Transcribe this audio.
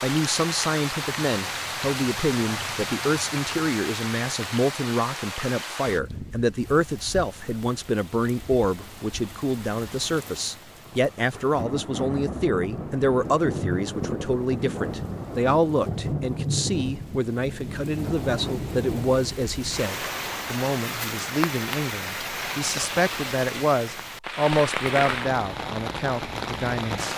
I knew some scientific men held the opinion that the Earth's interior is a mass of molten rock and pent-up fire, and that the Earth itself had once been a burning orb which had cooled down at the surface. Yet, after all, this was only a theory, and there were other theories which were totally different. They all looked and could see where the knife had cut into the vessel that it was as he said. The moment he was leaving England, he suspected that it was, almost without a doubt, on account of the diamonds.